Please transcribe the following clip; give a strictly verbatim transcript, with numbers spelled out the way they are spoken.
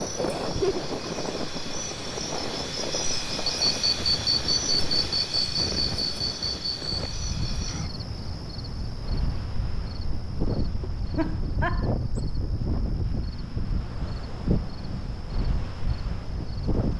(no speech)